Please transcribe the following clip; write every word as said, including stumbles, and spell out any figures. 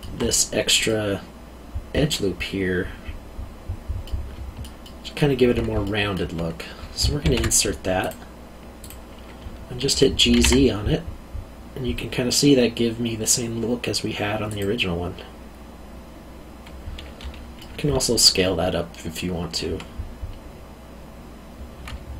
this extra edge loop here to kind of give it a more rounded look. So we're going to insert that and just hit G Z on it, and you can kind of see that give me the same look as we had on the original one. You can also scale that up if you want to.